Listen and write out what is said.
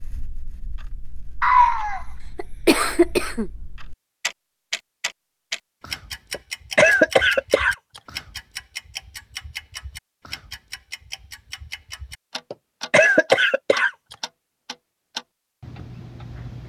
(no speech)